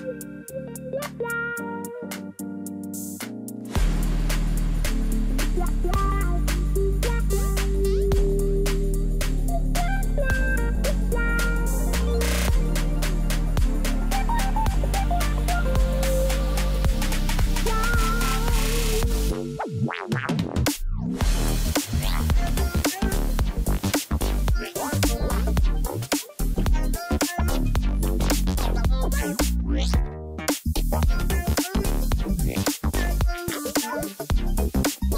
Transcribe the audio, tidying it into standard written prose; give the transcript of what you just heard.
(no speech)